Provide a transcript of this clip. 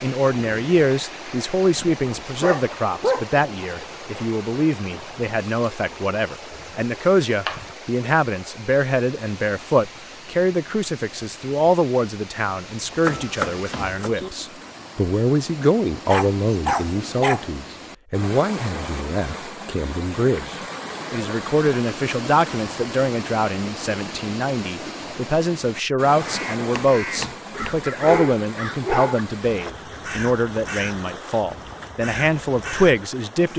In ordinary years, these holy sweepings preserve the crops, but that year, if you will believe me, they had no effect whatever. At Nicosia, the inhabitants, bareheaded and barefoot, carried the crucifixes through all the wards of the town and scourged each other with iron whips. But where was he going all alone in these solitudes? And why had he left Camden Bridge? It is recorded in official documents that during a drought in 1790, the peasants of Scheroutz and Werboats collected all the women and compelled them to bathe, in order that rain might fall. Then a handful of twigs is dipped